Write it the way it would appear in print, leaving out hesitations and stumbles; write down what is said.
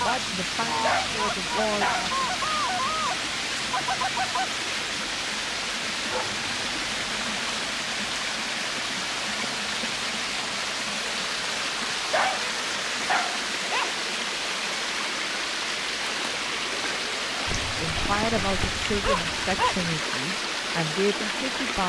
But the final score of all inquired about his children's sexuality and gave him £50